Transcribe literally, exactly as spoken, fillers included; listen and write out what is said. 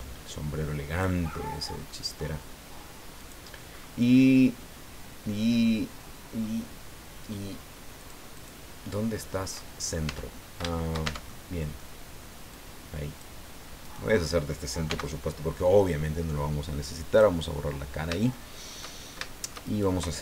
sombrero elegante, ese de chistera. Y, y, y, y, ¿dónde estás, centro? Ah, bien, ahí. Voy a deshacer de este centro, por supuesto, porque obviamente no lo vamos a necesitar. Vamos a borrar la cara ahí. Y vamos a